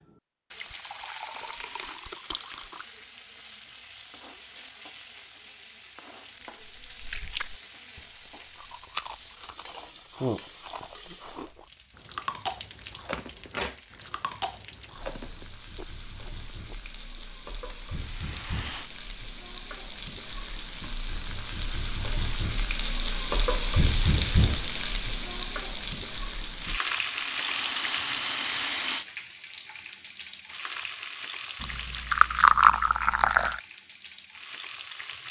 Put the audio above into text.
(no speech)